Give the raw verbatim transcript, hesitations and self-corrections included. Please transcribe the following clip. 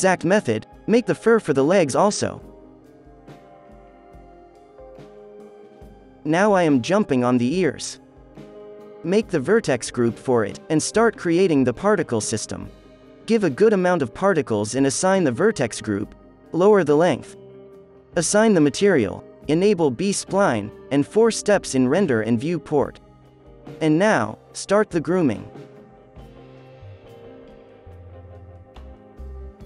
exact method, make the fur for the legs also. Now I am jumping on the ears. Make the vertex group for it, and start creating the particle system. Give a good amount of particles and assign the vertex group. Lower the length. Assign the material. Enable B-spline, and four steps in render and viewport. And now, start the grooming.